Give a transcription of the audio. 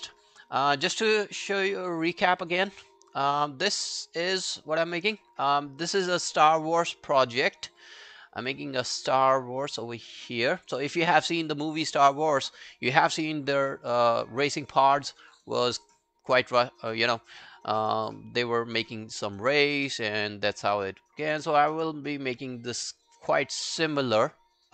Just to show you a recap again, this is what I'm making. This is a Star Wars project. I'm making a Star Wars over here. So if you have seen the movie Star Wars, you have seen their racing pods was quite they were making some race, and that's how it began. So I will be making this quite similar